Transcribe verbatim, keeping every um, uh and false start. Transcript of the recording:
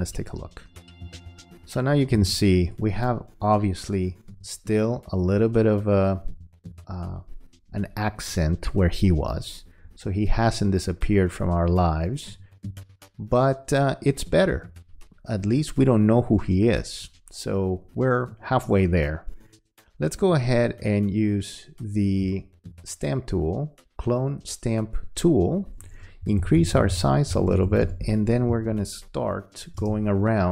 Let's take a look. So now you can see we have obviously still a little bit of a uh, an accent where he was. So he hasn't disappeared from our lives, but uh, it's better. At least we don't know who he is. So we're halfway there. Let's go ahead and use the stamp tool, clone stamp tool, increase our size a little bit, and then we're going to start going around